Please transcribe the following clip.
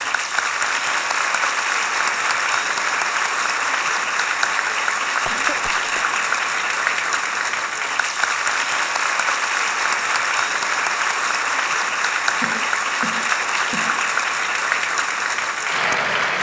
(no speech)